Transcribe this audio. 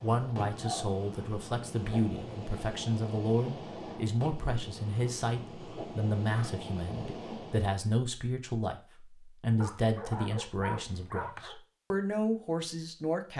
One righteous soul that reflects the beauty and perfections of the Lord is more precious in His sight than the mass of humanity that has no spiritual life and is dead to the inspirations of grace. There were no horses nor cattle